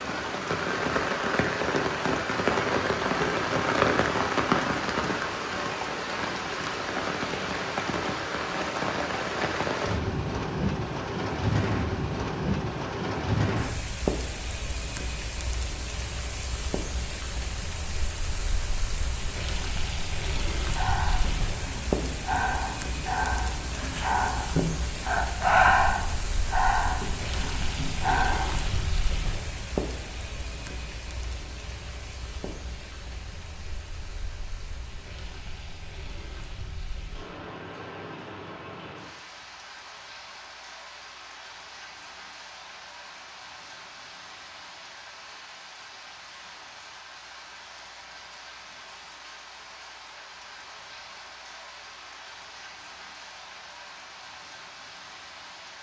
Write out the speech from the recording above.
(no speech)